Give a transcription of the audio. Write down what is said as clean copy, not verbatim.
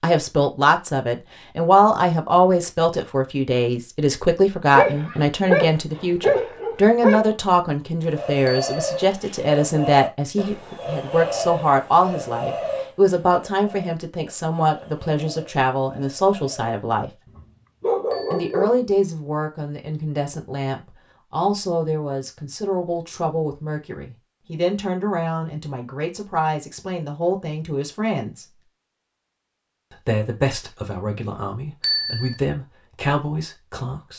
I have spilt lots of it, and while I have always felt it for a few days, it is quickly forgotten, and I turn again to the future. During another talk on Kindred Affairs, it was suggested to Edison that, as he had worked so hard all his life, it was about time for him to think somewhat of the pleasures of travel and the social side of life. In the early days of work on the incandescent lamp, also there was considerable trouble with mercury. He then turned around and, to my great surprise, explained the whole thing to his friends. They're the best of our regular army, and with them, cowboys, clerks,